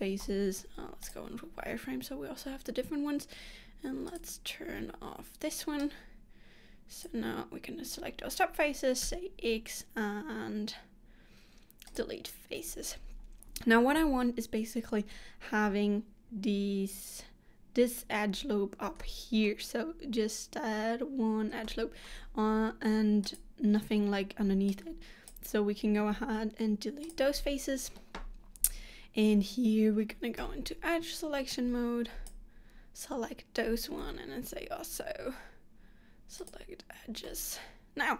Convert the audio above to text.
faces. Let's go into wireframe, so we also have the different ones. And let's turn off this one. So now we can select our stop faces, say X, and delete faces. Now what I want is basically having this edge loop up here, so just add one edge loop and nothing like underneath it. So we can go ahead and delete those faces. And here we're gonna go into edge selection mode, select those one, and then say also select edges. Now